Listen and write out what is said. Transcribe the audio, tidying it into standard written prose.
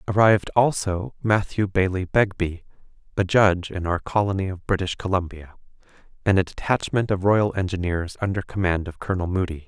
arrived also Matthew Bailey Begbie, a judge in our colony of British Columbia, and a detachment of Royal Engineers under command of Colonel Moody.